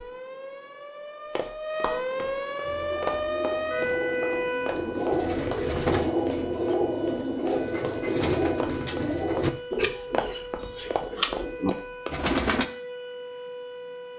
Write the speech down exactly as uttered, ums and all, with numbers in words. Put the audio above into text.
(no speech)